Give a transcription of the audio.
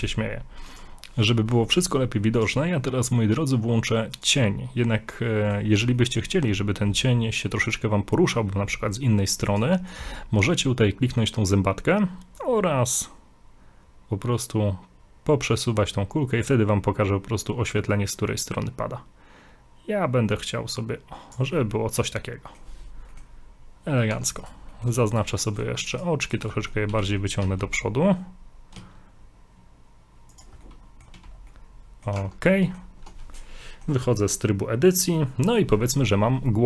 się śmieję. Żeby było wszystko lepiej widoczne, ja teraz, moi drodzy, włączę cień. Jednak jeżeli byście chcieli, żeby ten cień się troszeczkę wam poruszał, na przykład z innej strony, możecie tutaj kliknąć tą zębatkę oraz po prostu poprzesuwać tą kulkę i wtedy wam pokażę po prostu oświetlenie, z której strony pada. Ja będę chciał sobie, żeby było coś takiego. Elegancko. Zaznaczę sobie jeszcze oczki, troszeczkę je bardziej wyciągnę do przodu. OK. Wychodzę z trybu edycji, no i powiedzmy, że mam głowę.